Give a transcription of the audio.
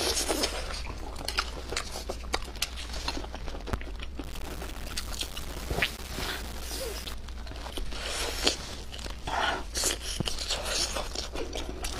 (no speech)